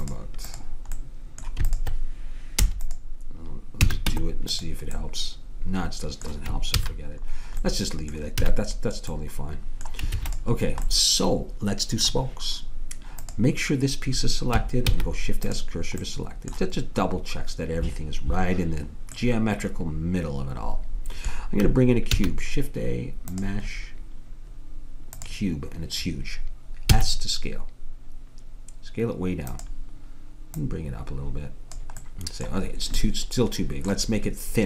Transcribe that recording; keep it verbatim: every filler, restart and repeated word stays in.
But I'll just do it and see if it helps. No, it doesn't, doesn't help, so forget it. Let's just leave it like that. That's, that's totally fine. Okay, so let's do spokes. Make sure this piece is selected and go Shift S, cursor to selected. That just double checks that everything is right in the geometrical middle of it all. I'm going to bring in a cube. Shift A, mesh, cube, and it's huge. S to scale. Scale it way down. And bring it up a little bit. And say, okay, it's too, still too big. Let's make it thin.